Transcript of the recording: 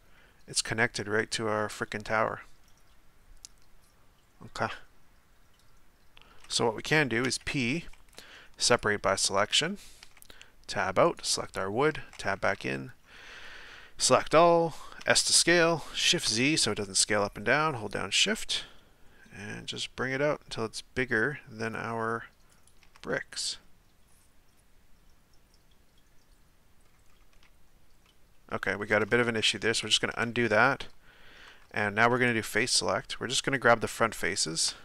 It's connected right to our frickin' tower. Okay. So what we can do is P, separate by selection, tab out, select our wood, tab back in, select all, S to scale, Shift Z so it doesn't scale up and down, hold down Shift, and just bring it out until it's bigger than our bricks. Okay, we got a bit of an issue there, so we're just going to undo that. And now we're going to do face select. We're just going to grab the front faces.